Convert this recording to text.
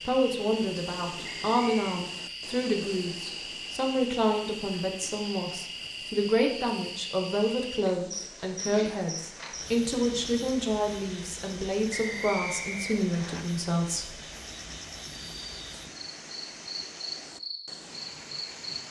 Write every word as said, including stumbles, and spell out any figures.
Poets wandered about, arm in arm, through the booths. Some reclined upon beds of moss, to the great damage of velvet clothes and curled heads, into which little dried leaves and blades of grass insinuated themselves.